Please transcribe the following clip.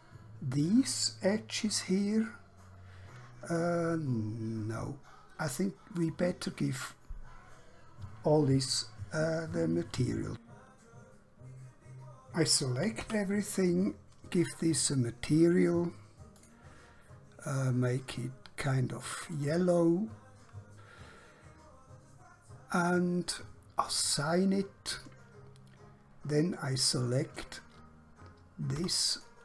these edges here, no, I think we better give all this the material. I select everything, give this a material, make it kind of yellow, and assign it. Then I select this